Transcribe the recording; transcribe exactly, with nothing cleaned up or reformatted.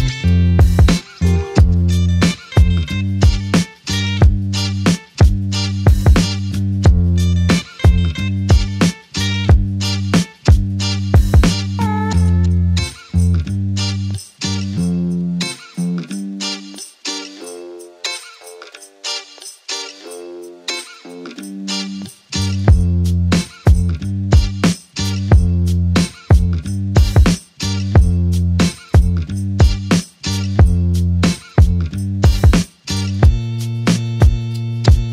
(no speech)